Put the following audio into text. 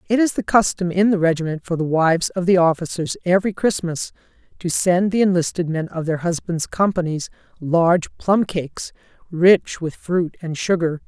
It is the custom in the regiment for the wives of the officers every Christmas to send the enlisted men of their husbands' companies large plum cakes, rich with fruit and sugar,